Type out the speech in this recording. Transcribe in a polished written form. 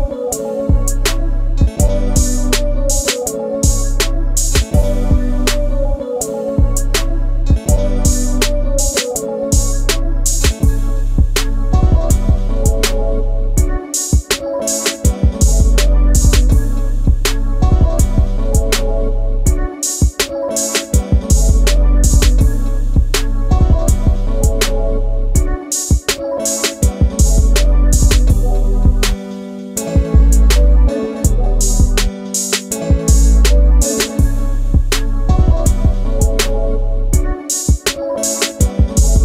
(no speech)